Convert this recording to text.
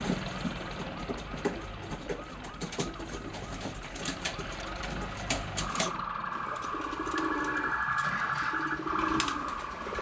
(no speech)